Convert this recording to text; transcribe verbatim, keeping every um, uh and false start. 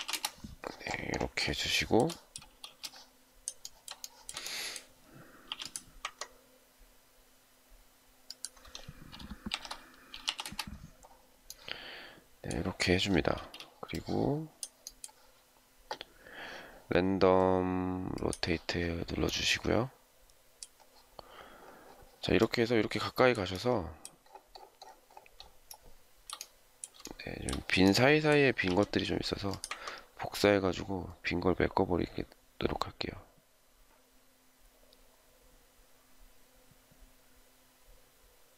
네, 이렇게 해주시고 네, 이렇게 해줍니다. 그리고 랜덤 로테이트 눌러주시고요. 자, 이렇게 해서 이렇게 가까이 가셔서 네, 좀 빈 사이사이에 빈 것들이 좀 있어서 복사해 가지고 빈 걸 메꿔버리도록 할게요.